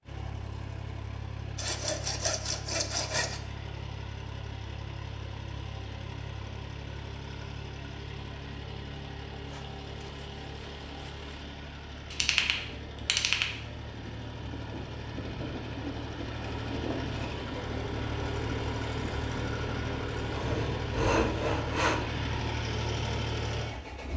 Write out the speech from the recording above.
(no speech)